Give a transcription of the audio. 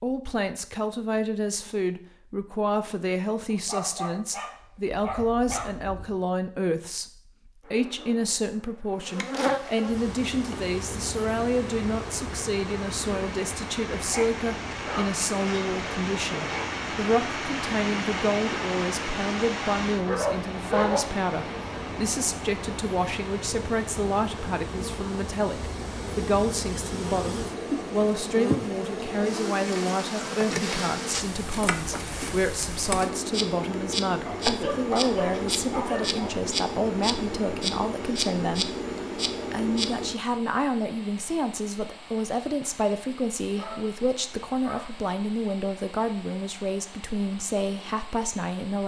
All plants cultivated as food require for their healthy sustenance the alkalis and alkaline earths, each in a certain proportion, and in addition to these, the Soralia do not succeed in a soil destitute of silica in a soluble condition. The rock containing the gold ore is pounded by mills into the finest powder. This is subjected to washing, which separates the lighter particles from the metallic. The gold sinks to the bottom, while a stream of water carries away the lighter, earthy parts into ponds, where it subsides to the bottom as mud. Perfectly well aware of the sympathetic interest that old Matthew took in all that concerned them, and that she had an eye on their evening seances, was evidenced by the frequency with which the corner of her blind in the window of the garden room was raised between, say, 9:30 and 11.